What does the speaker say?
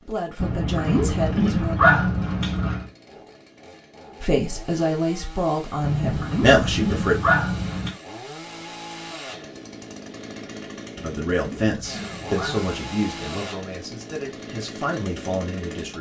Blood from the giant's head was running face as I lay sprawled on him. Now she preferred of the railed fence. Been so much abused in love romances that it has finally fallen into disrepute.